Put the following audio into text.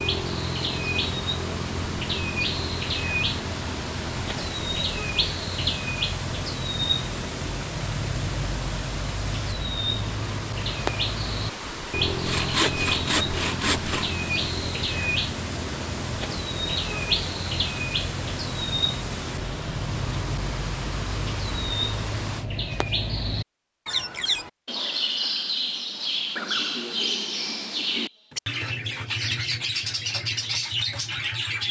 (no speech)